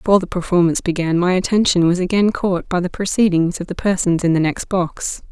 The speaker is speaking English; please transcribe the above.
Before the performance began, my attention was again caught by the proceedings of the persons in the next box.